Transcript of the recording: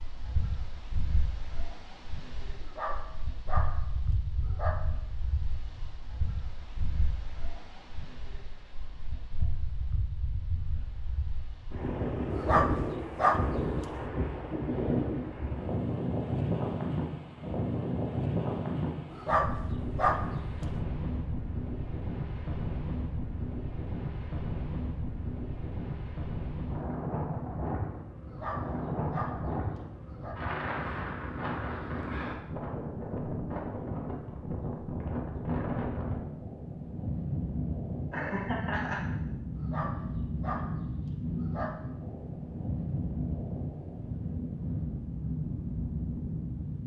(no speech)